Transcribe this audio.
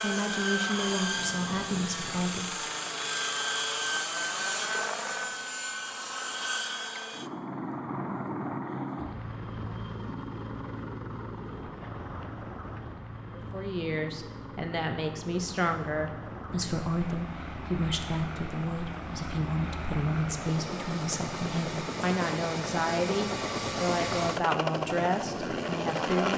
My imagination no longer saw happiness or profit. For years, and that makes me stronger. As for Arthur, he rushed back through the wood as if he wanted to put a wide space between himself and heaven. I got no anxiety. Feel I go about well dressed, may have food,